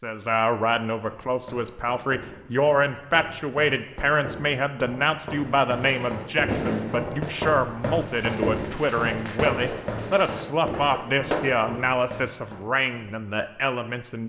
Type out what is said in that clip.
says Al, riding over close to his palfrey. "Your infatuated parents may have denounced you by the name of Jackson, but you sure molted into a twittering Willie. Let us slough off this here analysis of rain and the elements and